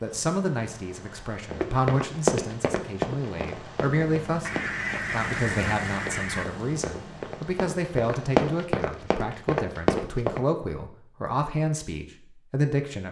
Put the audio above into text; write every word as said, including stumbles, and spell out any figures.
that some of the niceties of expression upon which insistence is occasionally laid are merely fussy, not because they have not some sort of reason, but because they fail to take into account the practical difference between colloquial or offhand speech and the diction of